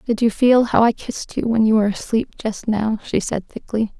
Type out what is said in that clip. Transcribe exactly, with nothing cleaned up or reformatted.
"Did you feel how I kissed you when you were asleep just now?" she said thickly.